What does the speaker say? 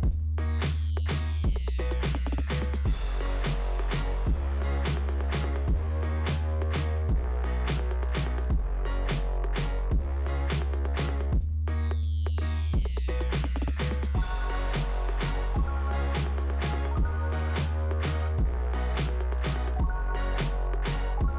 (no speech)